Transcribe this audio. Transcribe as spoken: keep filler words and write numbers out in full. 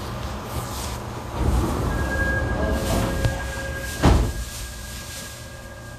(no speech)